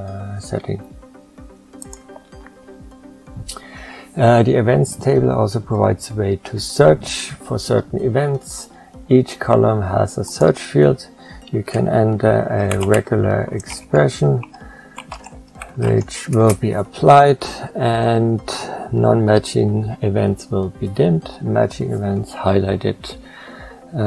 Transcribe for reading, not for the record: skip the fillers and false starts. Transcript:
setting. The events table also provides a way to search for certain events. Each column has a search field. You can enter a regular expression which will be applied, and non-matching events will be dimmed, matching events highlighted.